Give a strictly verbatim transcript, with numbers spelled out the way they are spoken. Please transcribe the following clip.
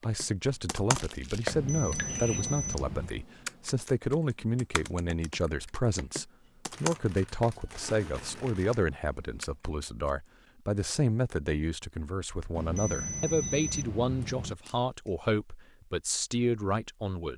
I suggested telepathy, but he said no, that it was not telepathy, since they could only communicate when in each other's presence. Nor could they talk with the Sagoths or the other inhabitants of Pellucidar by the same method they used to converse with one another. Never bated one jot of heart or hope, but steered right onward.